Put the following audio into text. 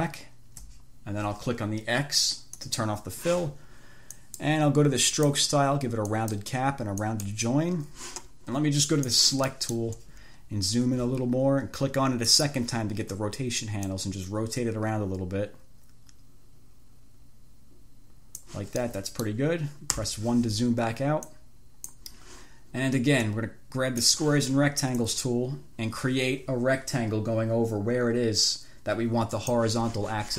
and then I'll click on the X to turn off the fill, and I'll go to the stroke style, give it a rounded cap and a rounded join, and let me just go to the select tool and zoom in a little more and click on it a second time to get the rotation handles and just rotate it around a little bit. Like that, that's pretty good. Press 1 to zoom back out. And again, we're going to grab the squares and rectangles tool and create a rectangle going over where it is that we want the horizontal axis.